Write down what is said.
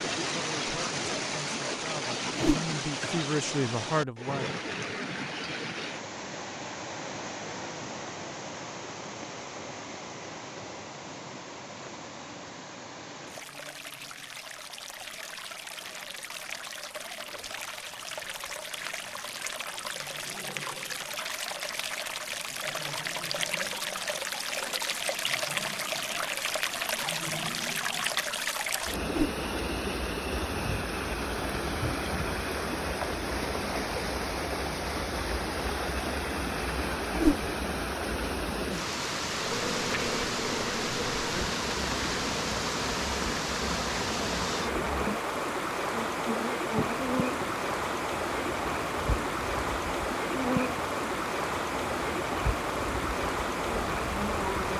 Beat feverishly the heart of life.